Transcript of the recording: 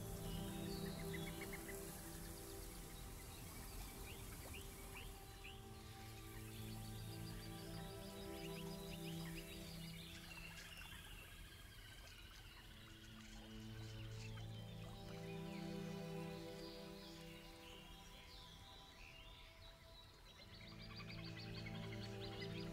(no speech)